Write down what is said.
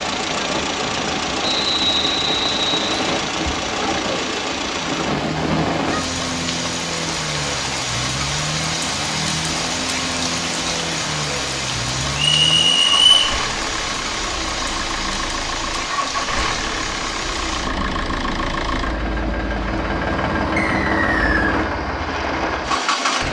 (no speech)